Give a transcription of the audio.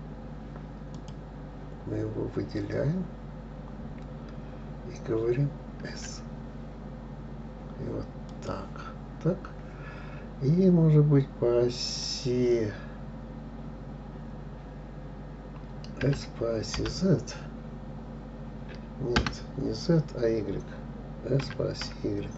Мы его выделяем и говорим S. И вот так, так. И может быть по оси S по оси Z. Нет, не Z, а Y. S по оси Y.